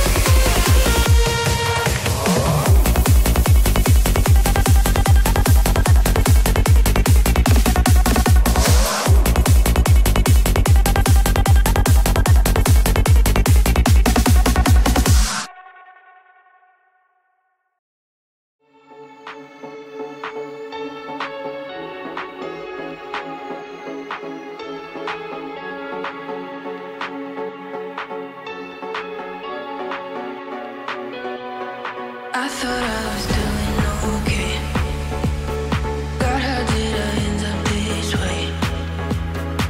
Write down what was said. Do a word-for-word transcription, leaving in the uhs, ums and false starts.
I thought I was doing okay. God, how did I end up this way?